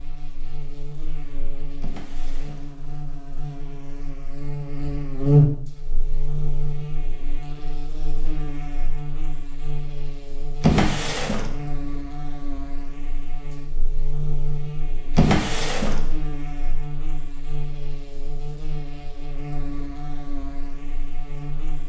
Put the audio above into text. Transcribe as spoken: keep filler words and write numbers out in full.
(no speech)